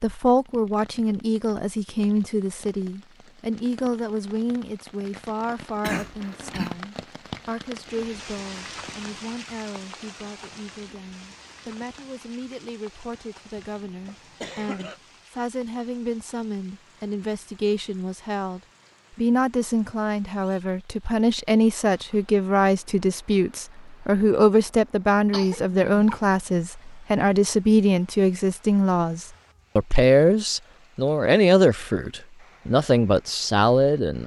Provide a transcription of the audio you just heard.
The folk were watching an eagle as he came into the city, an eagle that was winging its way far, far up in the sky. Arcas drew his bow, and with one arrow he brought the eagle down. The matter was immediately reported to the governor, and, Sazin having been summoned, an investigation was held. Be not disinclined, however, to punish any such who give rise to disputes, or who overstep the boundaries of their own classes and are disobedient to existing laws. Nor pears, nor any other fruit, nothing but salad and